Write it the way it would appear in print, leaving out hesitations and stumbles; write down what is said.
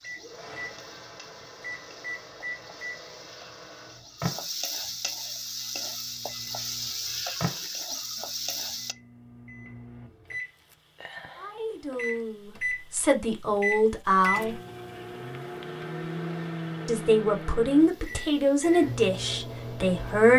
"Idle," said the old owl. As they were putting the potatoes in a dish, they heard